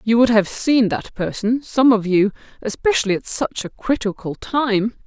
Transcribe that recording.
You would have seen that person, some of you, especially at such a critical time.